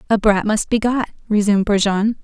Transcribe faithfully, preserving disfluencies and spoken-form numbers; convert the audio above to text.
"A brat must be got," resumed Prejean.